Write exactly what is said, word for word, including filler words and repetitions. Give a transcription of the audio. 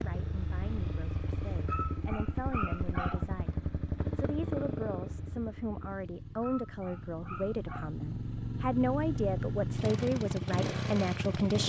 right in buying new girls for stay, and then selling them when they desired. So these little girls, some of whom already owned a colored girl who waited upon them, had no idea but what slavery was a right and natural condition.